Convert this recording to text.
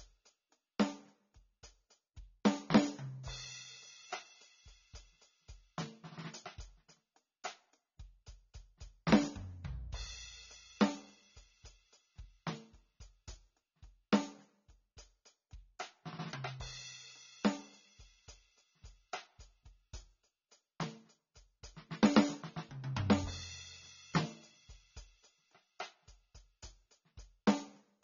(no speech)